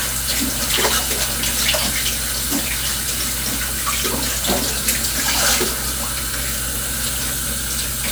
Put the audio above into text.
(no speech)